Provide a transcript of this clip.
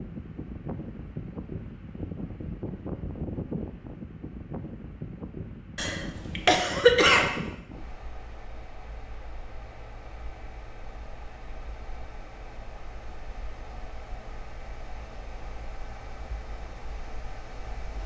(no speech)